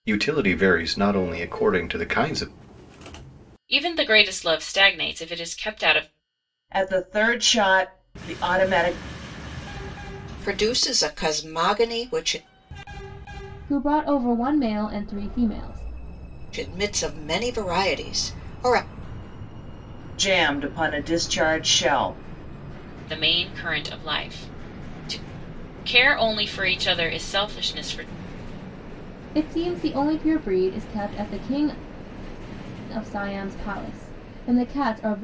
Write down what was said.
Utility varies not only according to the kinds of... Even the greatest love stagnates if it is kept out of... At the third shot, the automatic... produces a cosmogony which... who brought over 1 male and 3 females. Which admits of many varieties, or a... jammed upon a discharged shell. The main current of life. To care only for each other is selfishness for... It seems the only pure breed is kept at the King of Siam's palace, and the cats are